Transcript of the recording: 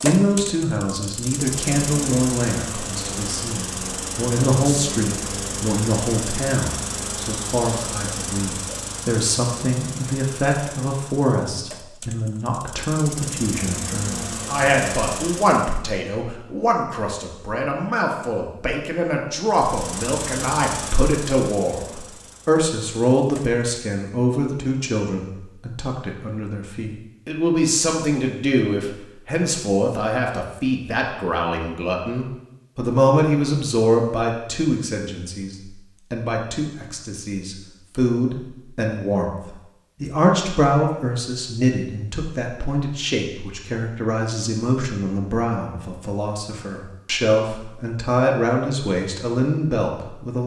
In those two houses neither candle nor lamp was to be seen, nor in the whole street, nor in the whole town, so far as I could read. There is something of the effect of a forest in the nocturnal diffusion of dreams. I had but one potato, one crust of bread, a mouthful of bacon, and a drop of milk, and I put it to war. Ursus rolled the bearskin over the two children and tucked it under their feet. It will be something to do if henceforth I have to feed that growling glutton. For the moment he was absorbed by two exigencies, and by two ecstasies, food and warmth. The arched brow of Ursus knitted and took that pointed shape which characterizes emotion on the brow of a philosopher. Shelf, and tied round his waist a linen belt with a